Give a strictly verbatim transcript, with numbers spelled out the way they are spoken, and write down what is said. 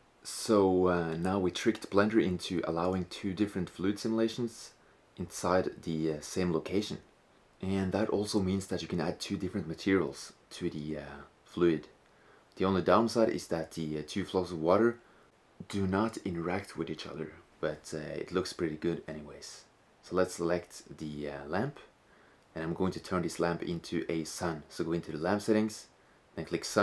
So uh, now we tricked Blender into allowing two different fluid simulations inside the uh, same location. And that also means that you can add two different materials to the uh, fluid. The only downside is that the uh, two flows of water do not interact with each other, but uh, it looks pretty good anyways. So let's select the uh, lamp, and I'm going to turn this lamp into a sun. So go into the lamp settings, then click sun.